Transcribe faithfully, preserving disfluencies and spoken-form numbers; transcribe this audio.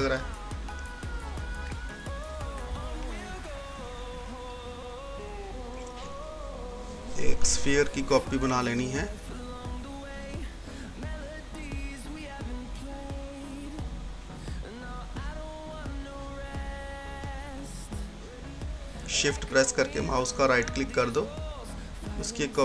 रहा है। एक स्फीयर की कॉपी बना लेनी है। शिफ्ट प्रेस करके माउस का राइट क्लिक कर दो, उसकी